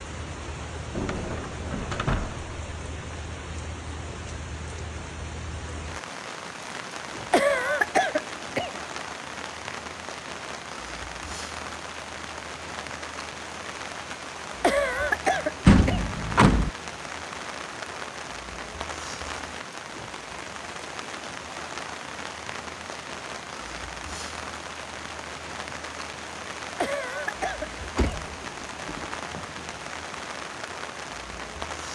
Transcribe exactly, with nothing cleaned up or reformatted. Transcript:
(no speech)